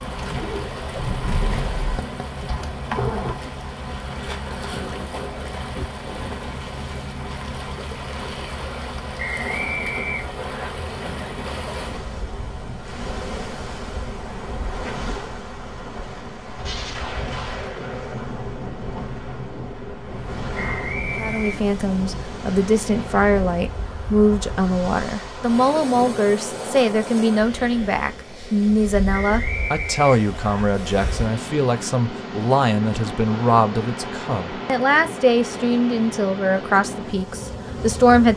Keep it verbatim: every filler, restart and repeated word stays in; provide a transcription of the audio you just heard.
Phantoms of the distant firelight moved on the water. The Molo Mulgars say there can be no turning back. Nizanella. I tell you, Comrade Jackson, I feel like some lion that has been robbed of its cub. At last day streamed in silver across the peaks. The storm had